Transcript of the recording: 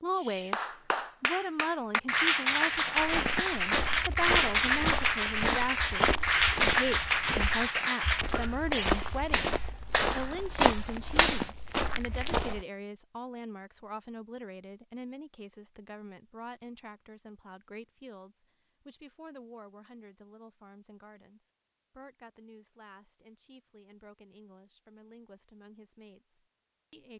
Always. What a muddle and confusing life has always been. The battles and massacres and disasters. The hates and harsh acts. The murders and sweating. The lynchings and cheating. In the devastated areas, all landmarks were often obliterated, and in many cases the government brought in tractors and plowed great fields, which before the war were hundreds of little farms and gardens. Bert got the news last, and chiefly in broken English, from a linguist among his mates. A